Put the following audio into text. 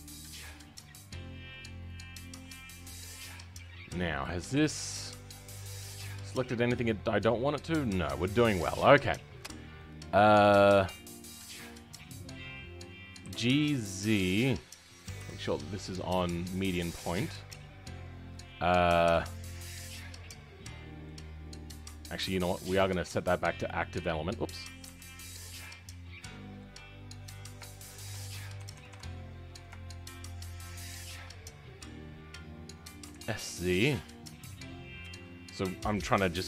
Now, has this selected anything I don't want it to? No, we're doing well. Okay. GZ. Make sure that this is on median point. Actually, you know what? We are going to set that back to active element. Oops. SZ. So I'm trying to just